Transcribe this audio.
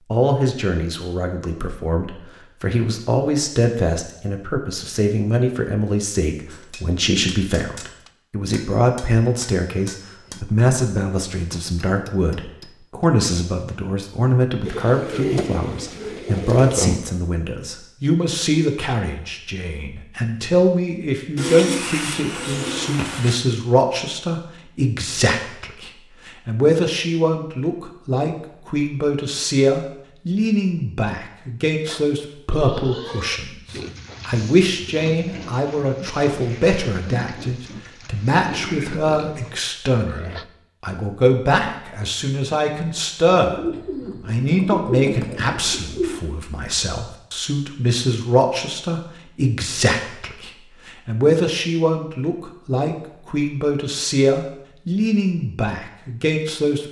All his journeys were ruggedly performed, for he was always steadfast in a purpose of saving money for Emily's sake when she should be found. It was a broad panelled staircase with massive balustrades of some dark wood, cornices above the doors ornamented with carved fruity flowers, and broad seats in the windows. You must see the carriage, Jane, and tell me if you don't think it will suit Mrs. Rochester exactly, and whether she won't look like Queen Boadicea leaning back against those purple cushions. I wish, Jane, I were a trifle better adapted to match with her externally. I will go back as soon as I can stir. I need not make an absolute fool of myself. Suit Mrs. Rochester exactly, and whether she won't look like Queen Boadicea leaning back against those